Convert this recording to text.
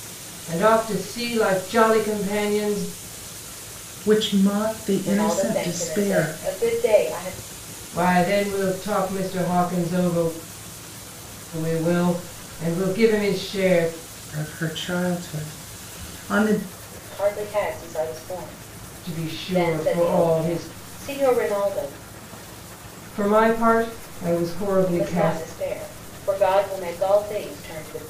and off to sea like jolly companions, which mock the innocent despair. A good day. Why, then we'll talk Mr. Hawkins over. We will, and we'll give him his share of her childhood. On the hardly had since I was born. To be sure, for all his. Signor Rinaldo. For my part, I was horribly cast. Not despair, for God will make all things turn to the